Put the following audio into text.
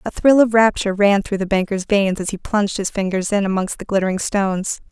A thrill of rapture ran through the banker's veins as he plunged his fingers in amongst the glittering stones.